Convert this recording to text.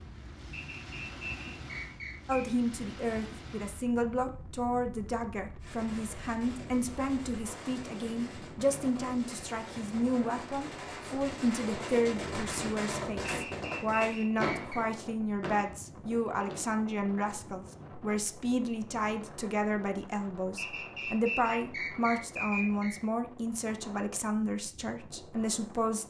Held him to the earth with a single blow, tore the dagger from his hand, and sprang to his feet again, just in time to strike his new weapon full into the third pursuer's face. "Why are you not quietly in your beds, you Alexandrian rascals?" Were speedily tied together by the elbows, and the party marched on once more in search of Alexander's church and the supposed